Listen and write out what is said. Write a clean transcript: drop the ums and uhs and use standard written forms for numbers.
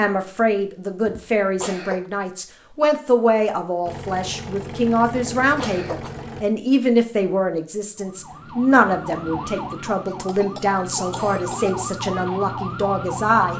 am afraid the good fairies and brave knights went the way of all flesh with King Arthur's Round Table, and even if they were in existence, none of them would take the trouble to limp down so far to save such an unlucky dog as I."